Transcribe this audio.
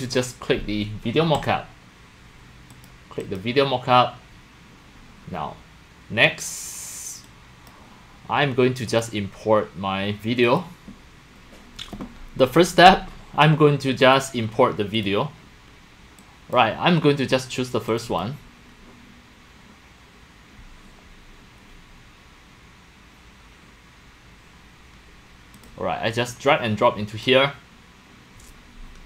you just click the video mockup. Click the video mockup. Now, next, I'm going to just import my video. The first step, I'm going to just import the video. Right, I'm going to just choose the first one. Alright, I just drag and drop into here.